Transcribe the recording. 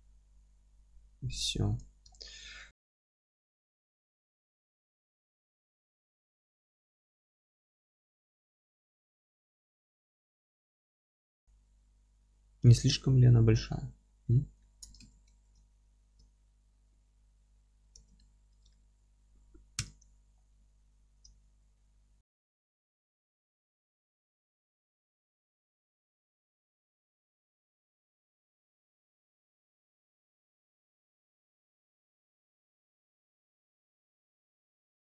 И все. Не слишком ли она большая?